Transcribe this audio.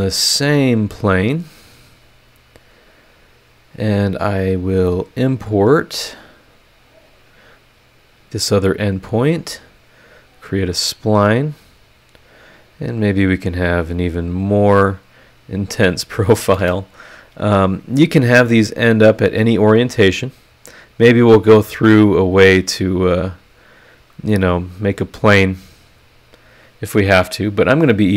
the same plane, and I will import this other endpoint, create a spline, and maybe we can have an even more intense profile. You can have these end up at any orientation. Maybe we'll go through a way to you know, make a plane if we have to, but I'm going to be